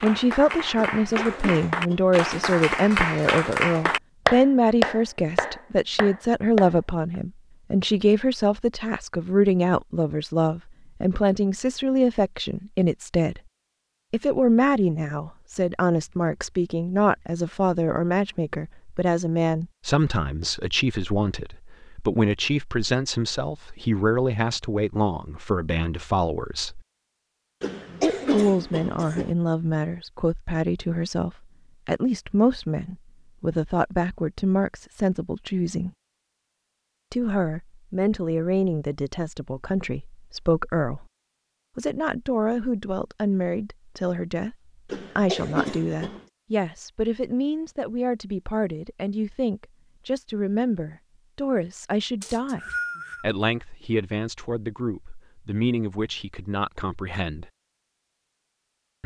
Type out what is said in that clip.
when she felt the sharpness of the pain when Doris asserted empire over Earl. Then Mattie first guessed that she had set her love upon him, and she gave herself the task of rooting out lover's love, and planting sisterly affection in its stead. "If it were Mattie now," said honest Mark, speaking not as a father or matchmaker, but as a man. "Sometimes a chief is wanted, but when a chief presents himself, he rarely has to wait long for a band of followers." "Fools men are in love matters," quoth Patty to herself. "At least most men," with a thought backward to Mark's sensible choosing. To her, mentally arraigning the detestable country, spoke Earl. "Was it not Dora who dwelt unmarried till her death? I shall not do that." "Yes, but if it means that we are to be parted, and you think, just to remember, Doris, I should die." At length he advanced toward the group, the meaning of which he could not comprehend.